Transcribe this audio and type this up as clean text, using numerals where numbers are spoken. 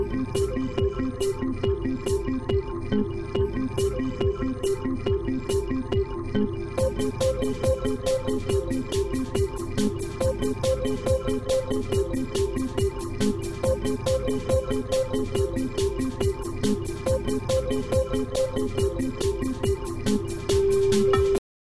(no speech)